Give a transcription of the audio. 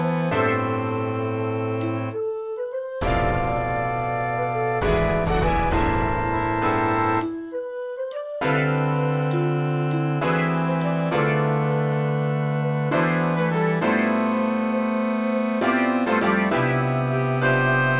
(no speech)